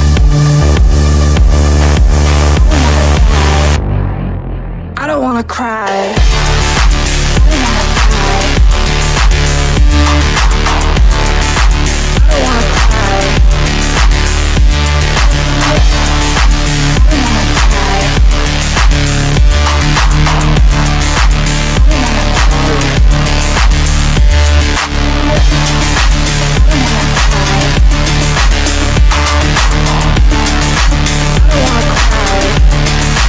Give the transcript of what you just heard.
I don't wanna cry.